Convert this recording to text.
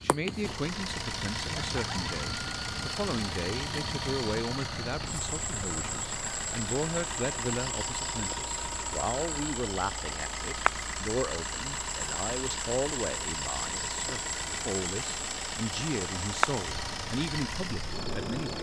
She made the acquaintance of the prince on a certain day. The following day they took her away almost without consulting her wishes, and bore her to that villa opposite Memphis. While we were laughing at it, the door opened, and I was called away by a servant. All this, and jeered in his soul, and even in public, at many